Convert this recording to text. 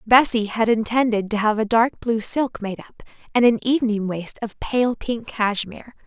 Bessie had intended to have a dark blue silk made up and an evening waist of pale pink cashmere.